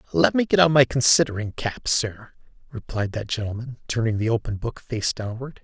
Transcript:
"Let me get out my considering cap, sir," replied that gentleman, turning the open book face downward.